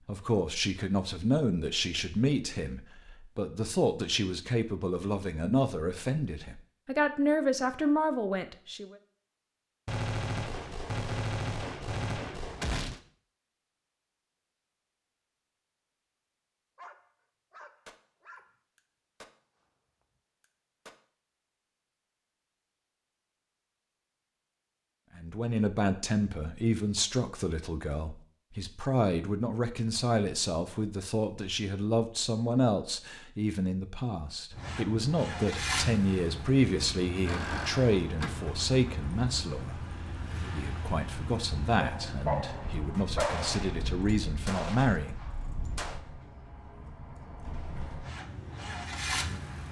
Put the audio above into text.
Of course, she could not have known that she should meet him, but the thought that she was capable of loving another offended him. I got nervous after Marvel went, she would. And when in a bad temper, even struck the little girl. His pride would not reconcile itself with the thought that she had loved someone else, even in the past. It was not that 10 years previously he had betrayed and forsaken Maslow. He had quite forgotten that, and he would not have considered it a reason for not marrying.